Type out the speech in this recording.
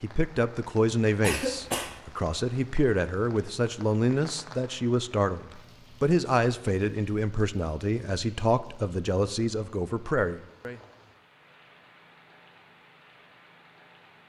He picked up the cloisonné vase. Across it he peered at her with such loneliness that she was startled. But his eyes faded into impersonality as he talked of the jealousies of Gopher Prairie.